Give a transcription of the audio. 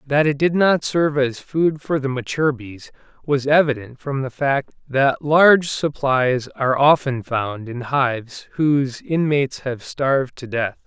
That it did not serve as food for the mature bees was evident from the fact that large supplies are often found in hives whose inmates have starved to death.